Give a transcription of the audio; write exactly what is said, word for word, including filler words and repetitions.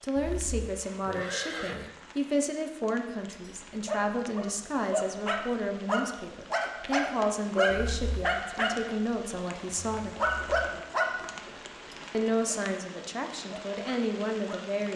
To learn secrets of modern shipping, he visited foreign countries and traveled in disguise as a reporter of a newspaper, paying calls on various shipyards and taking notes on what he saw there. There were no signs of attraction toward any one of the various